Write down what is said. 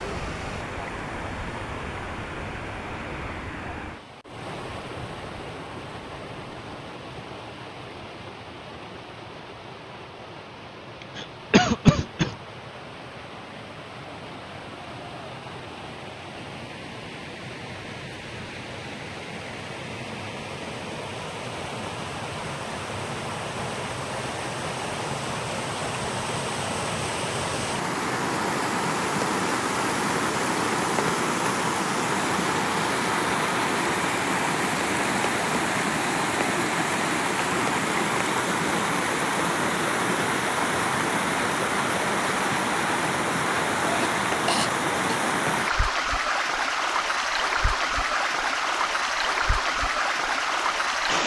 (no speech)